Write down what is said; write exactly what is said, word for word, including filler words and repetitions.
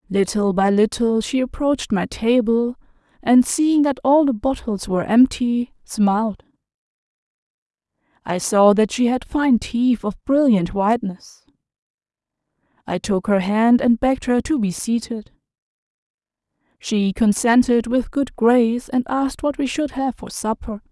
Little by little she approached my table, and seeing that all the bottles were empty, smiled. I saw that she had fine teeth of brilliant whiteness. I took her hand and begged her to be seated. She consented with good grace and asked what we should have for supper.